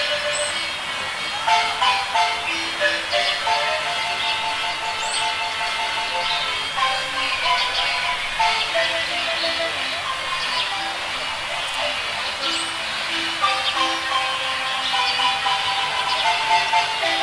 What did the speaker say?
(no speech)